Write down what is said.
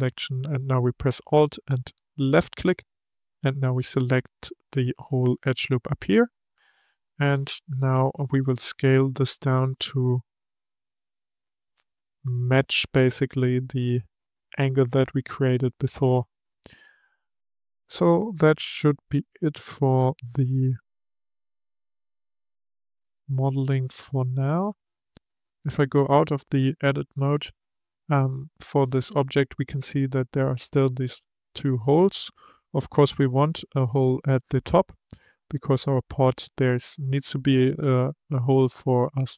selection, and now we press Alt and left click, and now we select the whole edge loop up here. And now we will scale this down to match basically the angle that we created before. So that should be it for the modeling for now. If I go out of the edit mode for this object, we can see that there are still these two holes. Of course, we want a hole at the top because our pod, there needs to be a hole for us